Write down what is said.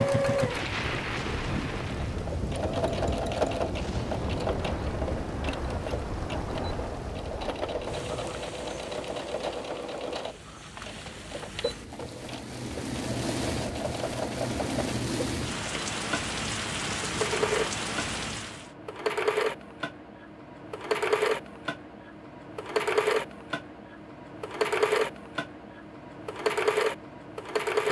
(no speech)